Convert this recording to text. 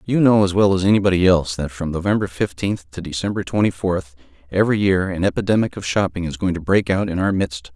You know as well as anybody else that from November 15th to December 24th, every year an epidemic of shopping is going to break out in our midst.